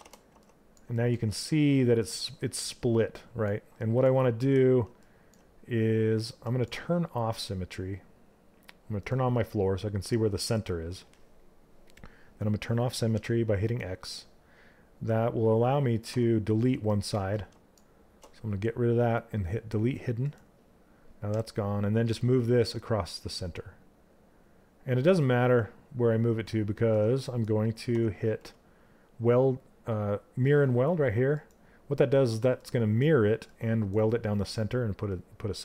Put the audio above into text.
And now you can see that it's split, right? And what I want to do is I'm going to turn off symmetry. I'm going to turn on my floor so I can see where the center is. Then I'm going to turn off symmetry by hitting X. That will allow me to delete one side. So I'm going to get rid of that and hit delete hidden. Now that's gone. And then just move this across the center. And it doesn't matter where I move it to because I'm going to hit weld, mirror and weld right here. What that does is that's going to mirror it and weld it down the center and put a